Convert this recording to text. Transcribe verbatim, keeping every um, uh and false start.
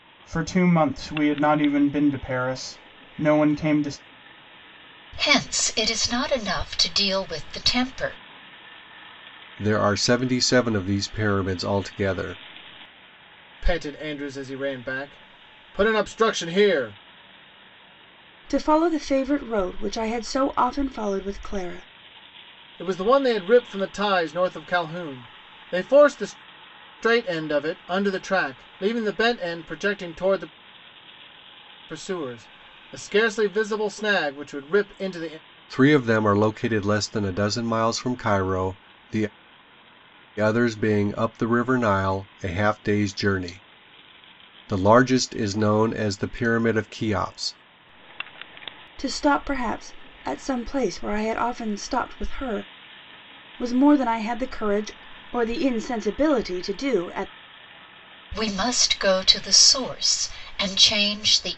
For two months we had not even been to Paris. No one came to... Hence, it is not enough to deal with the temper. There are seventy-seven of these pyramids altogether, panted Andrews as he ran back. Put an obstruction here. To follow the favorite road which I had so often followed with Clara. It was the one they had ripped from the ties north of Calhoun. They forced the straight end of it under the track, leaving the bent end projecting toward the pursuers, a scarcely visible snag which would rip into the... Three of them are located less than a dozen miles from Cairo, the others being up the River Nile, a half-day's journey. The largest is known as the Pyramid of Cheops. To stop, perhaps, at some place where I had often stopped with her, was more than I had the courage or the insensibility to do at... We must go to the source and change the